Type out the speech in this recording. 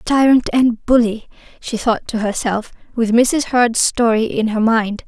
tyrant and bully, she thought to herself, with Mrs. Heard's story in her mind.